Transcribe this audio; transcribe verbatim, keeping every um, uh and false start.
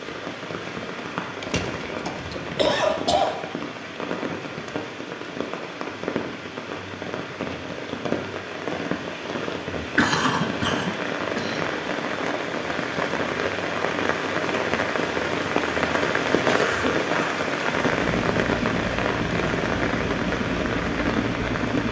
(no speech)